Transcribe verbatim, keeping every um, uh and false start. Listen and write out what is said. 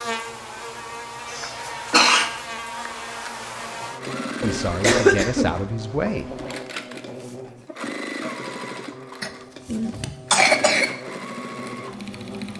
He's sorry to get us out of his way.